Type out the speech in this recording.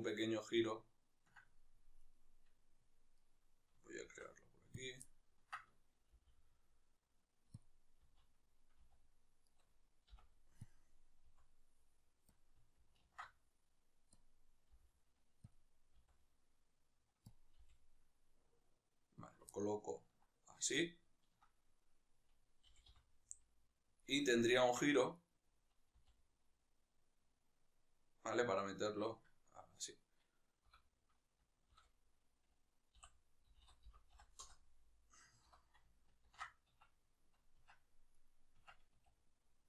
un pequeño giro. Voy a crearlo por aquí. Vale, lo coloco así. Y tendría un giro, ¿vale? Para meterlo así.